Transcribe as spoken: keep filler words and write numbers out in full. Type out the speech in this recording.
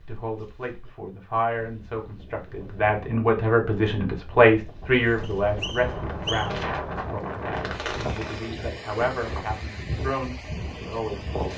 to hold the plate before the fire and so constructed that in whatever position it is placed, three of the legs rest on the ground. That, however, it happens to be thrown, it always falls.